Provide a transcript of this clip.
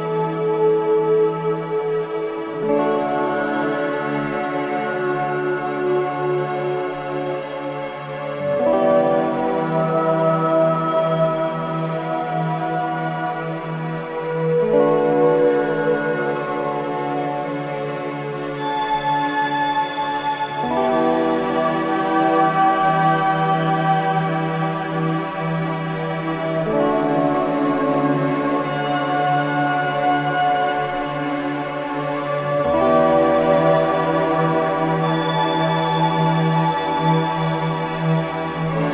(no speech)